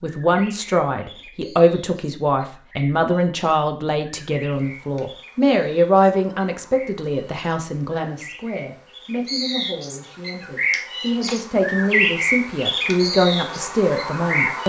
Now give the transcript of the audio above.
With one stride, he overtook his wife, and mother and child laid together on the floor. Mary, arriving unexpectedly at the house in Glamis Square, met him in the hall as she entered. He had just taken leave of Sepia, who was going up the stair at the moment.